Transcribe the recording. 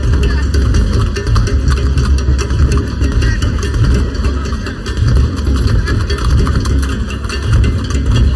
(no speech)